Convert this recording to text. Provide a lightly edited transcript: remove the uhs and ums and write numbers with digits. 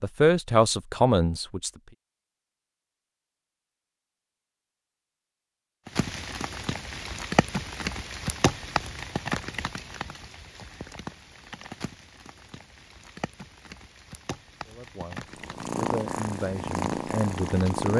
The first House of Commons, which the Invasion and with an insurrection.